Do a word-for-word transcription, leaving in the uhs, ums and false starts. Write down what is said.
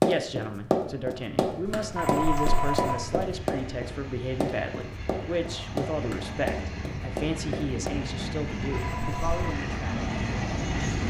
Yes, gentlemen, said D'Artagnan, we must not leave this person the slightest pretext for behaving badly, which, with all due respect, I fancy he is anxious still to do. Follow me.